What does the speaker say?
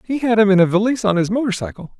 He had him in a valise on his motorcycle.